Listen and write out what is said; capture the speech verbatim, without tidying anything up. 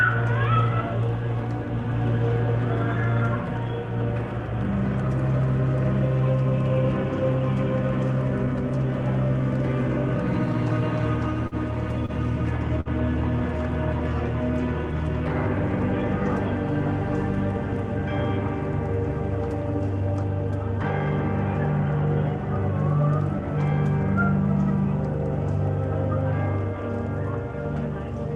(no speech)